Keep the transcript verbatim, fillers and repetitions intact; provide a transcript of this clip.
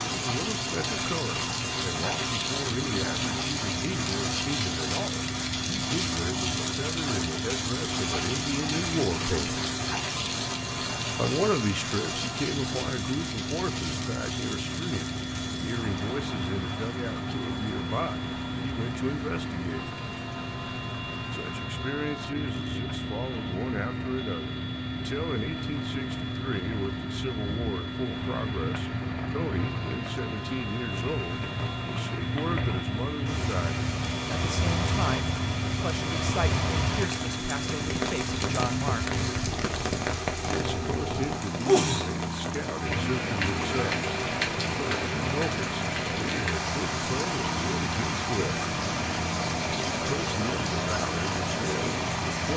A little special color that long before Indianapolis even were speaking at all. This was the feather in the headdress of an Indian in war paint. On one of these trips, he came upon a group of horses tied near a stream. Hearing voices in a dugout cave nearby, he went to investigate. Such experiences as this followed one after another, until in eighteen sixty-three, with the Civil War in full progress, Tony, then seventeen years old, received word that his mother was dying. At the same time, a flush of excitement and fierceness passed over the face of John Mark. This caused him to be a scout in search of himself. But in moments, he had a quick plan of what against what. Close to the valley, the trail was